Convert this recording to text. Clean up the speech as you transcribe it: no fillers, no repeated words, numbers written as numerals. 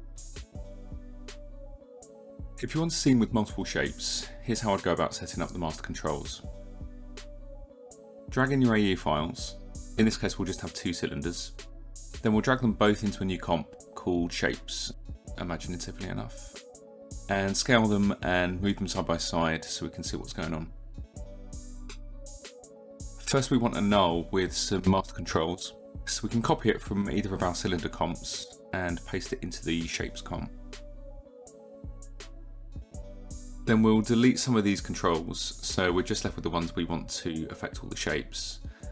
If you want a scene with multiple shapes, here's how I'd go about setting up the master controls. Drag in your AE files. In this case we'll just have 2 cylinders. Then we'll drag them both into a new comp called Shapes, imaginatively enough, and scale them and move them side by side so we can see what's going on. First we want a null with some master controls, so we can copy it from either of our cylinder comps and paste it into the Shapes comp. Then we'll delete some of these controls, so we're just left with the ones we want to affect all the shapes.